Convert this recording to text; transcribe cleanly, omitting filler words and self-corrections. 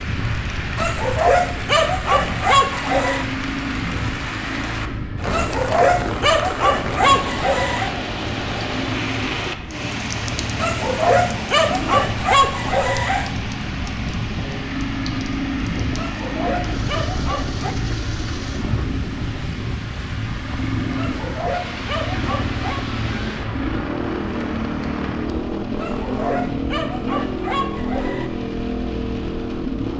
(no speech)